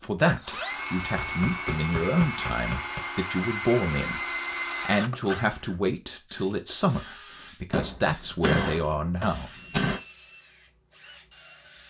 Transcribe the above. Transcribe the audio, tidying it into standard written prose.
For that, you'd have to meet them in your own time that you were born in. And you'll have to wait till it's summer, because that's where they are now.